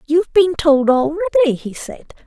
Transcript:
"You've been told already," he said.